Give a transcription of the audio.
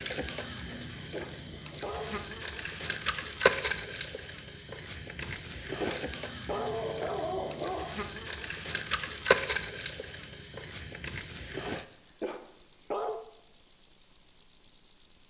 (no speech)